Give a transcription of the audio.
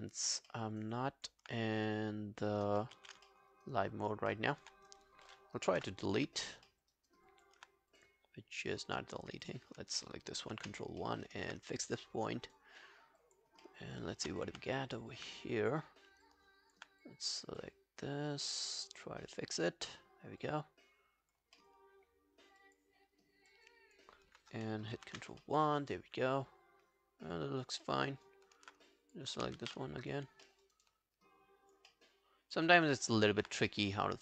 I'm not in the live mode right now. I'll try to delete, which is not deleting. Let's select this one, Control 1, and fix this point. And let's see what we got over here. Let's select this, try to fix it. There we go. And hit Control 1, there we go. That looks fine. Just select this one again. Sometimes it's a little bit tricky how to